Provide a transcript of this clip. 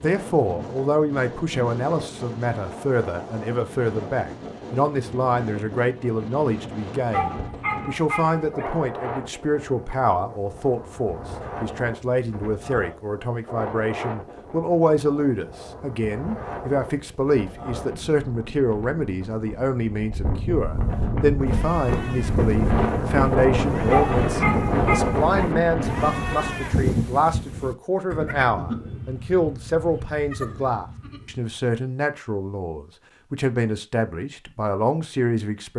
Therefore, although we may push our analysis of matter further and ever further back, and on this line there is a great deal of knowledge to be gained, we shall find that the point at which spiritual power, or thought force, is translated into etheric or atomic vibration will always elude us. Again, if our fixed belief is that certain material remedies are the only means of cure, then we find in this belief the foundation of all medicine. This blind man's buff musketry lasted for a quarter of an hour and killed several panes of glass of certain natural laws, which have been established by a long series of experiments